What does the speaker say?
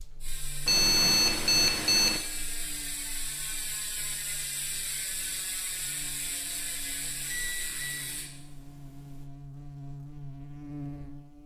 (no speech)